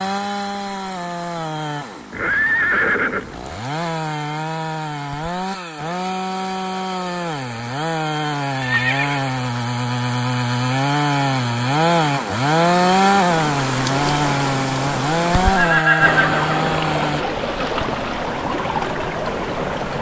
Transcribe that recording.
(no speech)